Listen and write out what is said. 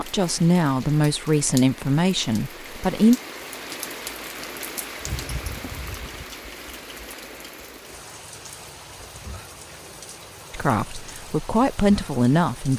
just now the most recent information, but craft were quite plentiful enough in